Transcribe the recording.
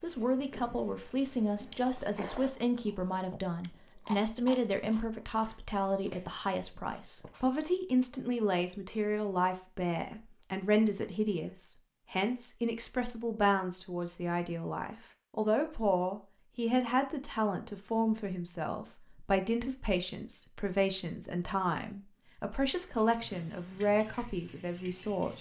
This worthy couple were fleecing us just as a Swiss innkeeper might have done, and estimated their imperfect hospitality at the highest price. Poverty instantly lays material life bare, and renders it hideous, hence inexpressible bounds towards the ideal life. Although poor, he had had the talent to form for himself, by dint of patience, privations, and time, a precious collection of rare copies of every sort,